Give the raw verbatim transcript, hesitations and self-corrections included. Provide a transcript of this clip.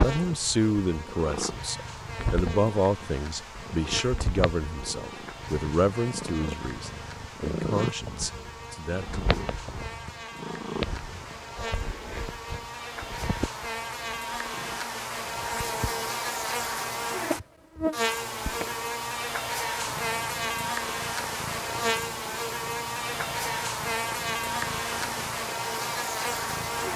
Let him soothe and caress himself, and above all things, be sure to govern himself with reverence to his reason, and conscience to that degree.